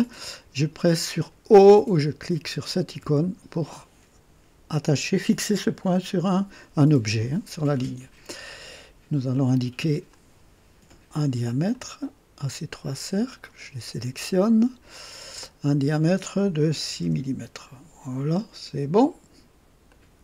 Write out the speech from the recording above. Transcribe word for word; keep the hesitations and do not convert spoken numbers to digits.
Je presse sur O ou je clique sur cette icône pour attacher, fixer ce point sur un, un objet, hein, sur la ligne. Nous allons indiquer un diamètre à ces trois cercles. Je les sélectionne. Un diamètre de six millimètres. Voilà, c'est bon.